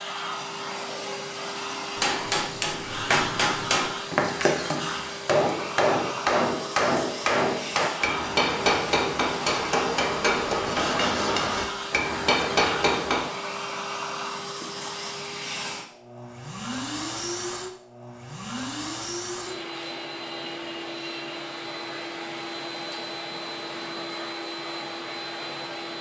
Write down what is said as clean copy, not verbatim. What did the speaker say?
(no speech)